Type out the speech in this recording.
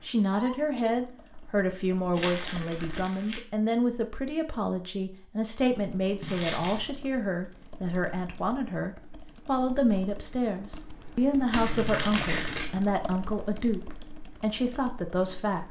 She nodded her head, heard a few more words from Lady Drummond, and then, with a pretty apology, and a statement made so that all should hear her that her aunt wanted her, followed the maid upstairs. She was in the house of her uncle, and that uncle a duke, and she thought that those facts